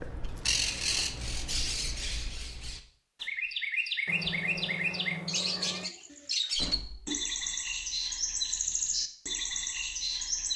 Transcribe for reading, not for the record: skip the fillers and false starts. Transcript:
(no speech)